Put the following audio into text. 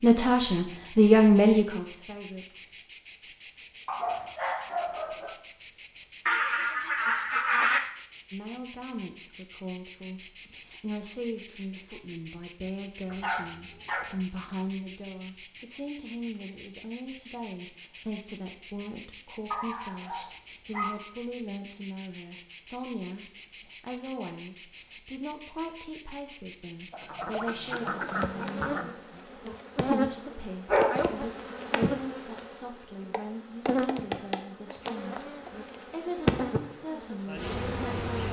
Natasha, the young Melyukov's favorite. Male garments were called for and received from the footman by bare girls from behind the door. It seemed to him that it was only today, thanks to that word cork massage, he had fully learnt to know her. Sonia, as always, did not quite keep pace with them, though they shared the same. Finished the piece, but still sat softly running his fingers over the strings, evidently uncertain whether to strike